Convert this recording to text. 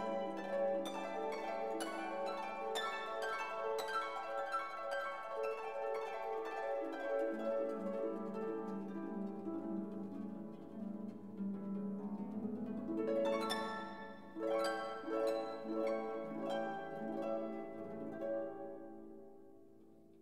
(no speech)